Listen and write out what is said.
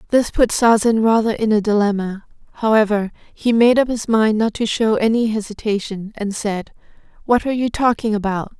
This put Sazin rather in a dilemma. However, he made up his mind not to show any hesitation and said, "What are you talking about?"